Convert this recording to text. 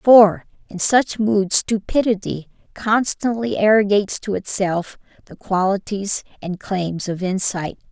For, in such moods, stupidity constantly arrogates to itself the qualities and claims of insight.